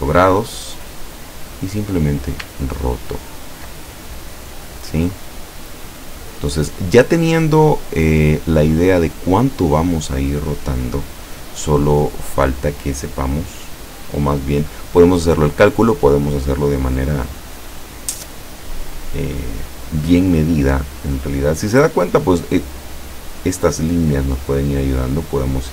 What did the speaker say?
grados y simplemente roto, ¿sí? Entonces, ya teniendo la idea de cuánto vamos a ir rotando, solo falta que sepamos, o más bien podemos hacerlo el cálculo, podemos hacerlo de manera bien medida. En realidad, si se da cuenta, pues estas líneas nos pueden ir ayudando, podemos